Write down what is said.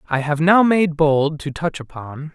I have now made bold to touch upon